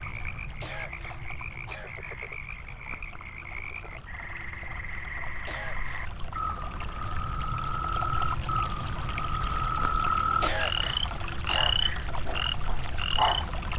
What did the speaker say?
(no speech)